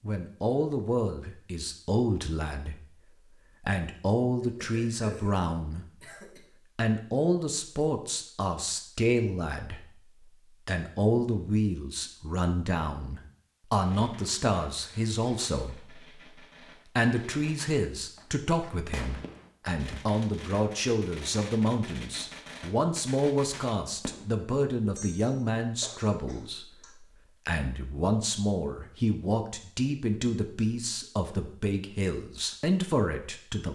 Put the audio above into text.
when all the world is old, lad, and all the trees are brown, and all the sports are stale, lad, and all the wheels run down. Are not the stars his also, and the trees his, to talk with him? And on the broad shoulders of the mountains once more was cast the burden of the young man's troubles, and once more he walked deep into the peace of the big hills, and for it to the